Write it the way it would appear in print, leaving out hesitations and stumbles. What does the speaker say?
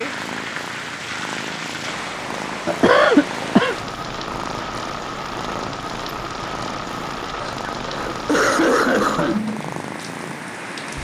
(no speech)